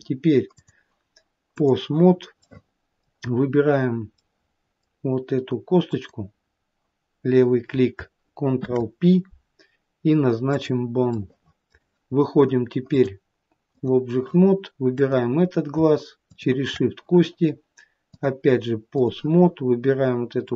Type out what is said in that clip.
Теперь POS-Mod. Выбираем вот эту косточку. Левый клик, Ctrl-P и назначим Bone. Выходим теперь в Object Mode. Выбираем этот глаз. Через Shift кости. Опять же POS-Mod. Выбираем вот эту